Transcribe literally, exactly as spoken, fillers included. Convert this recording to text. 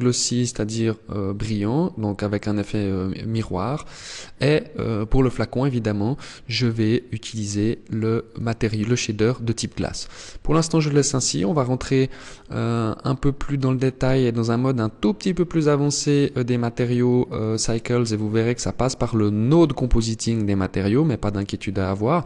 glossy, c'est-à-dire euh, brillant, donc avec un effet euh, miroir. Et euh, pour le flacon, évidemment, je vais utiliser le matériau, le shader de type glace. Pour l'instant, je le laisse ainsi. On va rentrer euh, un peu plus dans le détail et dans un mode un tout petit peu plus avancé euh, des matériaux euh, Cycles, et vous verrez que ça passe par le node compositing des matériaux, mais pas d'inquiétude à avoir.